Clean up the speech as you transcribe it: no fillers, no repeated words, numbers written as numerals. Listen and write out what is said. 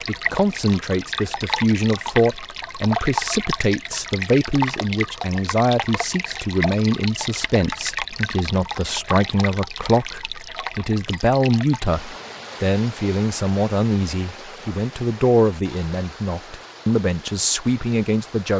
It concentrates this diffusion of thought and precipitates the vapours in which anxiety seeks to remain in suspense. It is not the striking of a clock, it is the bell muter. Then, feeling somewhat uneasy, he went to the door of the inn and knocked. The benches sweeping against the jug